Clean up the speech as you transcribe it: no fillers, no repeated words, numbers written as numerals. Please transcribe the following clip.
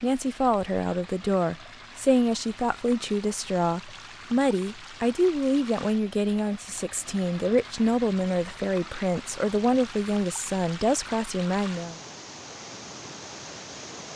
Nancy followed her out of the door, saying as she thoughtfully chewed a straw, "Muddy, I do believe that when you're getting on to 16, the rich nobleman or the fairy prince or the wonderful youngest son does cross your mind now."